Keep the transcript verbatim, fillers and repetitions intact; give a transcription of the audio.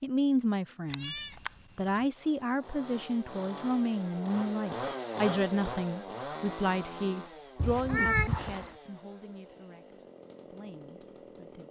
It means, my friend, that I see our position towards Romaine in a new light. I dread nothing, replied he, drawing back his head and holding it erect. Blaine